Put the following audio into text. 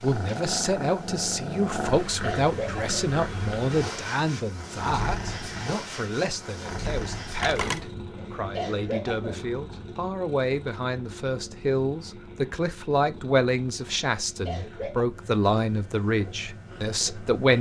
We'll never set out to see your folks without dressing up more than that. Not for less than £1,000, cried Lady D'Urberfield. Far away behind the first hills, the cliff-like dwellings of Shaston broke the line of the ridge, that went